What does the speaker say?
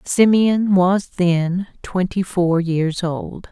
Simeon was then 24 years old.